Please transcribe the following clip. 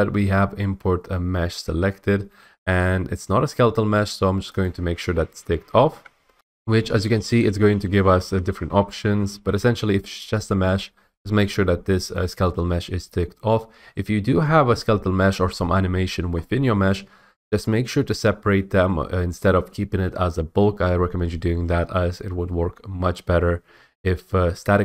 We have import a mesh selected, and it's not a skeletal mesh, so I'm just going to make sure that's ticked off, which, as you can see, it's going to give us different options. But essentially, if it's just a mesh, just make sure that this skeletal mesh is ticked off. If you do have a skeletal mesh or some animation within your mesh, just make sure to separate them instead of keeping it as a bulk. I recommend you doing that, as it would work much better if static